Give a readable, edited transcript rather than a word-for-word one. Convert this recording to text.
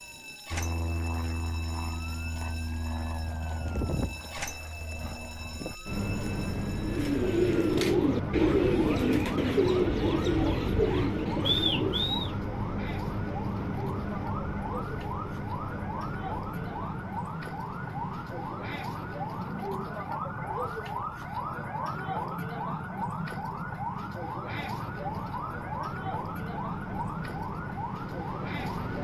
(no speech)